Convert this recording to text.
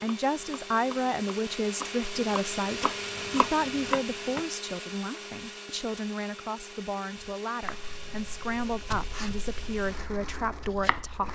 and just as Ivra and the witches drifted out of sight, he thought he heard the forest children laughing. The children ran across the barn to a ladder and scrambled up and disappeared through a trap door at the top.